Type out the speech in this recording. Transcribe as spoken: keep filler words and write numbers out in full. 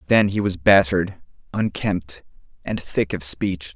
Then he was battered, unkempt, and thick of speech.